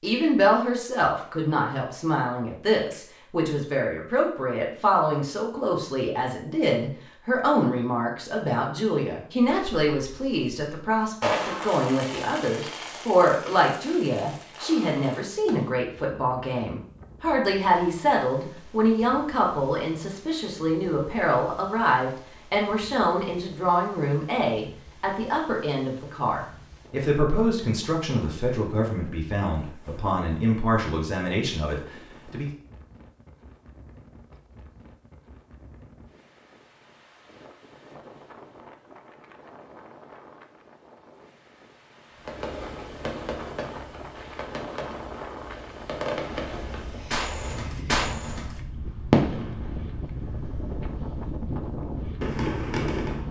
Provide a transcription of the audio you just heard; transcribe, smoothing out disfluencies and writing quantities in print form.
Even Belle herself could not help smiling at this, which was very appropriate, following so closely, as it did, her own remarks about Julia. He naturally was pleased at the prospect of going with the others, for, like Julia, she had never seen a great football game. Hardly had he settled when a young couple in suspiciously new apparel arrived, and were shown into drawing room A, at the upper end of the car. If the proposed construction of the federal government be found, upon an impartial examination of it, to be